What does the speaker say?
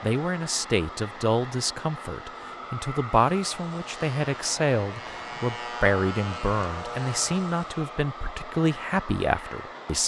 They were in a state of dull discomfort until the bodies from which they had exhaled were buried and burned, and they seemed not to have been particularly happy after.